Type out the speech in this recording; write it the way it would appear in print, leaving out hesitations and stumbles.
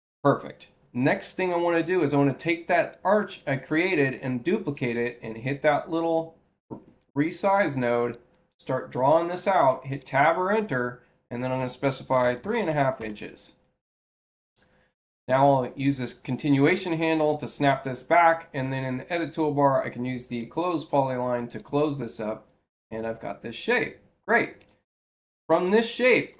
Perfect. Next thing I want to do is I want to take that arch I created and duplicate it and hit that little resize node, start drawing this out, hit tab or enter, and then I'm going to specify 3.5 inches. Now I'll use this continuation handle to snap this back, and then in the edit toolbar I can use the close polyline to close this up, and I've got this shape. Great. From this shape,